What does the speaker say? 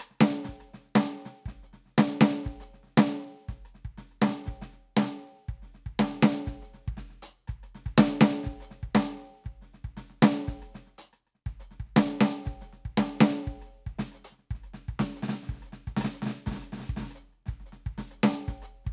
(no speech)